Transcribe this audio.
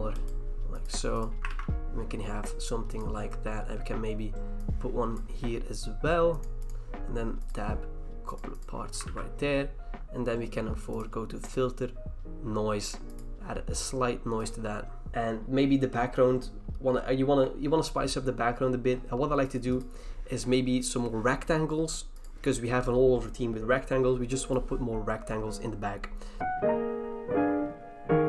like so. We can have something like that. I can maybe put one here as well, and then tab a couple of parts right there, and then we can go to filter, noise, add a slight noise to that, and maybe the background. You wanna spice up the background a bit. And what I like to do is maybe some more rectangles, because we have an all over theme with rectangles. We just want to put more rectangles in the back.